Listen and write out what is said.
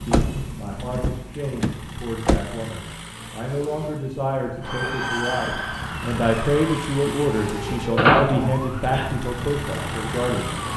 My heart has changed towards that woman. I no longer desire to take her to wife, and I pray that you will order that she shall now be handed back to her co-father, her guardian.